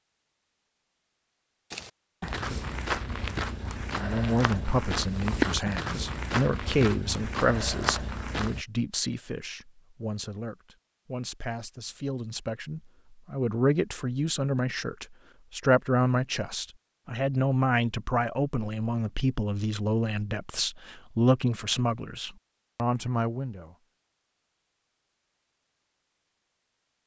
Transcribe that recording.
They are no more than puppets in nature's hands, and there are caves and crevices in which deep-sea fish once had lurked. Once past this field inspection, I would rig it for use under my shirt, strapped around my chest. I had no mind to pry openly among the people of these lowland depths, looking for smugglers. On to my window.